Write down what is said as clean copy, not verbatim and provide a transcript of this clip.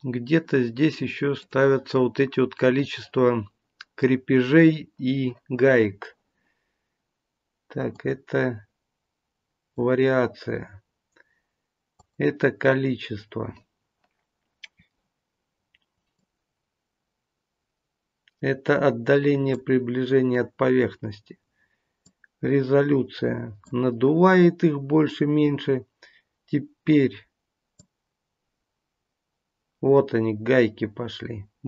где-то здесь еще ставятся вот эти вот количества крепежей и гаек. Так, это вариация. Это количество. Это отдаление, приближение от поверхности. Резолюция надувает их больше-меньше. Теперь вот они, гайки пошли.